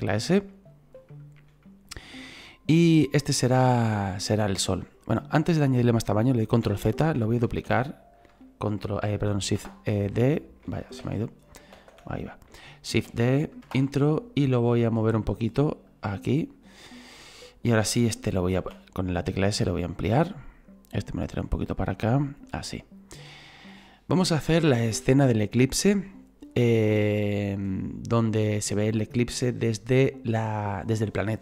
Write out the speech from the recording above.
clase. Y este será el sol. Bueno, antes de añadirle más tamaño, le doy control Z, lo voy a duplicar. Shift D, vaya, se me ha ido. Ahí va. Shift D, intro, y lo voy a mover un poquito aquí. Y ahora sí, este lo voy a, con la tecla S lo voy a ampliar. Este me lo trae un poquito para acá, así. Vamos a hacer la escena del eclipse, donde se ve el eclipse desde el planeta.